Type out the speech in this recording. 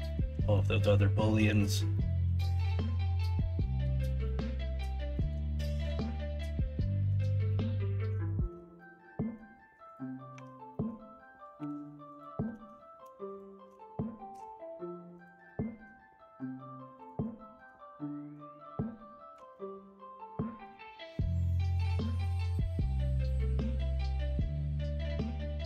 all of those other booleans.